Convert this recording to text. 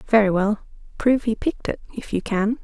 Very well. Prove you picked it, if you can.